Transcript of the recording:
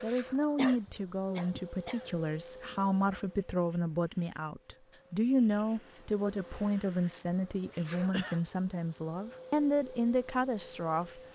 There is no need to go into particulars how Marfa Petrovna bought me out. Do you know to what a point of insanity a woman can sometimes love? Ended in the catastrophe